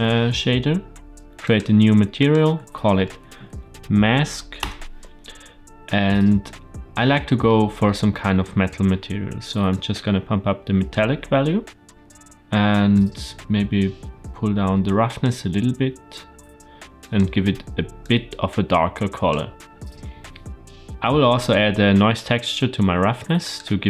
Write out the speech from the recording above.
shader, create a new material, call it mask, and I like to go for some kind of metal material. So I'm just gonna pump up the metallic value and maybe pull down the roughness a little bit and give it a bit of a darker color. I will also add a noise texture to my roughness to give